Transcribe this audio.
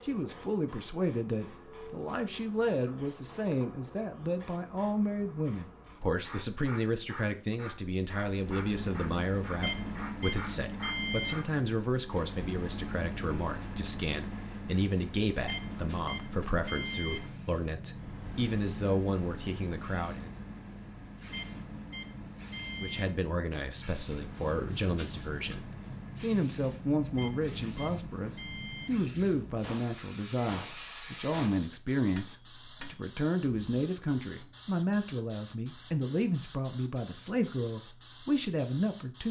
She was fully persuaded that the life she led was the same as that led by all married women. Of course, the supremely aristocratic thing is to be entirely oblivious of the mire of rap with its setting. But sometimes reverse course may be aristocratic to remark, to scan, and even to gape at the mob for preference through lorgnette, even as though one were taking the crowd, which had been organized specially for gentlemen's diversion. Seeing himself once more rich and prosperous, he was moved by the natural desire, which all men experience, to return to his native country. My master allows me, and the leavings brought me by the slave girls. We should have enough for 2